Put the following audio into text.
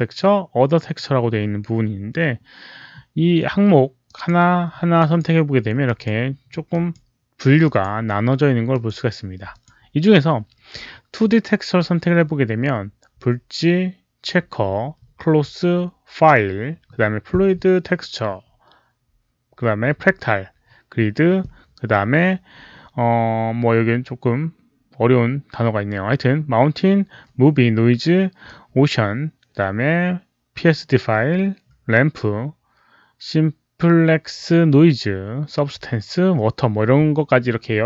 텍스처, 어더 텍스처라고 되어 있는 부분이 있는데 이 항목 하나하나 선택해 보게 되면 이렇게 조금 분류가 나눠져 있는 걸 볼 수가 있습니다. 이 중에서 2D 텍스처를 선택을 해보게 되면 브릿지, 체커, 클로스, 파일, 그 다음에 플루이드 텍스처, 그 다음에 프랙탈, 그리드, 그 다음에 여기는 조금 어려운 단어가 있네요. 하여튼 마운틴, 무비, 노이즈, 오션, 그 다음에 PSD 파일, 램프, 심플렉스 노이즈, 서브스텐스, 워터 이런 것까지 이렇게